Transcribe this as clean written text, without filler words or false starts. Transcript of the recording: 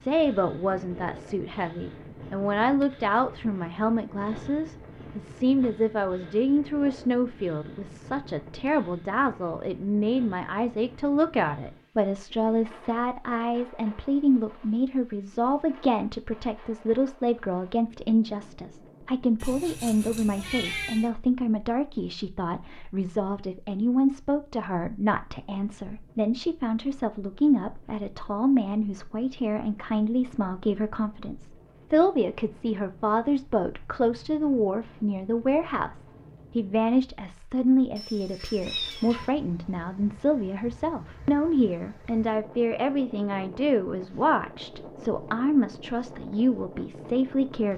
say, but wasn't that suit heavy. And when I looked out through my helmet glasses, it seemed as if I was digging through a snowfield with such a terrible dazzle it made my eyes ache to look at it. But Estrella's sad eyes and pleading look made her resolve again to protect this little slave girl against injustice. I can pull the end over my face and they'll think I'm a darky, she thought, resolved if anyone spoke to her not to answer. Then she found herself looking up at a tall man whose white hair and kindly smile gave her confidence. Sylvia could see her father's boat close to the wharf near the warehouse. He vanished as suddenly as he had appeared, more frightened now than Sylvia herself. Known here, and I fear everything I do is watched, so I must trust that you will be safely cared